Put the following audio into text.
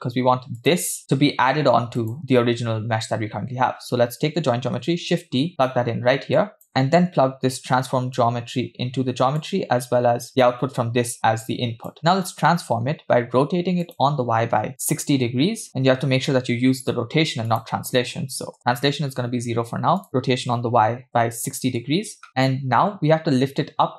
because we want this to be added on to the original mesh that we currently have. So let's take the joint geometry, Shift D, plug that in right here, and then plug this transform geometry into the geometry as well as the output from this as the input. Now let's transform it by rotating it on the Y by 60 degrees. And you have to make sure that you use the rotation and not translation. So translation is going to be 0 for now, rotation on the Y by 60 degrees. And now we have to lift it up